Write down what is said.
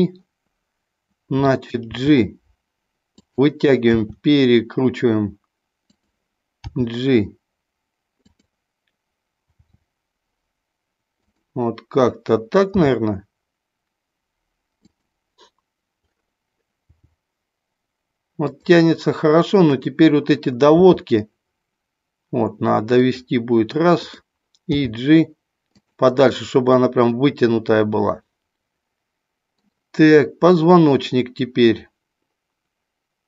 Значит, G. Вытягиваем, перекручиваем G. Вот как-то так, наверное. Вот тянется хорошо, но теперь вот эти доводки, вот, надо довести будет раз, и G подальше, чтобы она прям вытянутая была. Так, позвоночник теперь.